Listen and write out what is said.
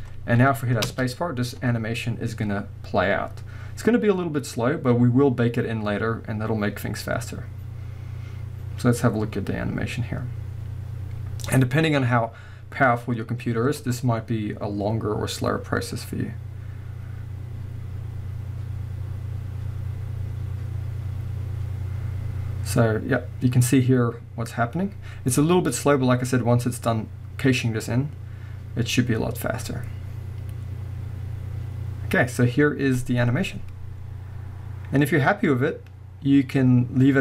And now if we hit our spacebar, this animation is going to play out. It's going to be a little bit slow, but we will bake it in later, and that'll make things faster. So let's have a look at the animation here. And depending on how powerful your computer is, this might be a longer or slower process for you. So yeah, you can see here what's happening. It's a little bit slow, but like I said, once it's done caching this in, it should be a lot faster. Okay, so here is the animation. And if you're happy with it, you can leave it